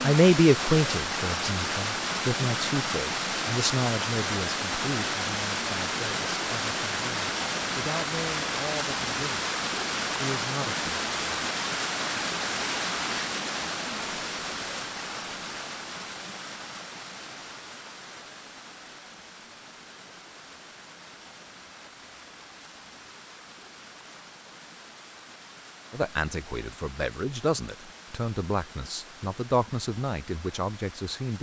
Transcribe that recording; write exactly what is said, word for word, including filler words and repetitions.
I may be acquainted, for example, with my toothache, and this knowledge may be as complete and unmodified phase as it can be, without knowing all that can give it. It is not a fact to me. Rather antiquated for beverage, doesn't it? Turn to blackness, not the darkness of night in which objects are seen